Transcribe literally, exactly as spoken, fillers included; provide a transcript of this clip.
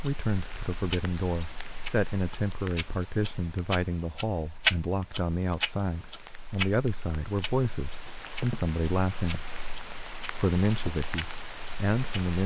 We turned to the forbidden door, set in a temporary partition dividing the hall and locked on the outside. On the other side were voices and somebody laughing. For the Mensheviki, and from the